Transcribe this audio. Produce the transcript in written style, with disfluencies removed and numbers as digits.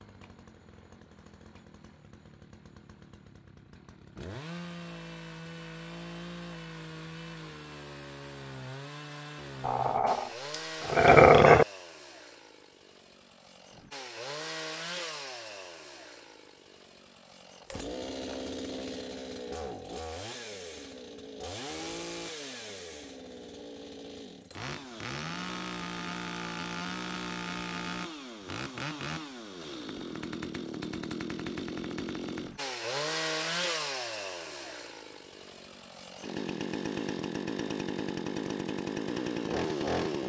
(no speech)